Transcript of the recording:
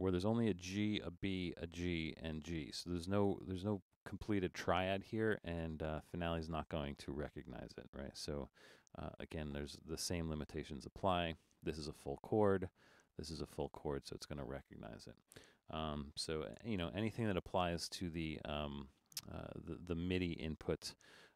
where there's only a G, a B, a G, and G. So there's no completed triad here, and Finale is not going to recognize it, right? So again, there's the same limitations apply. This is a full chord. This is a full chord, so it's going to recognize it. So you know, anything that applies to the MIDI input